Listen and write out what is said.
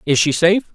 Is she safe?